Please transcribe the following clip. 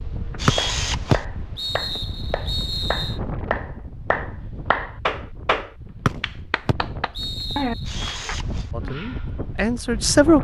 Answered several